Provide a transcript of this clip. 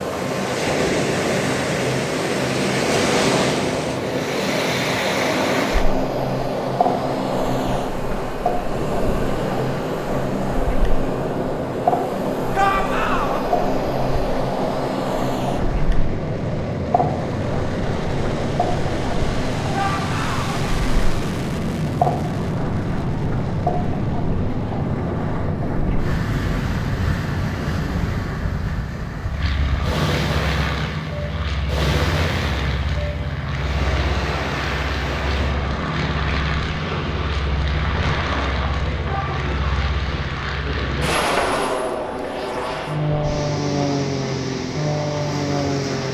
(no speech)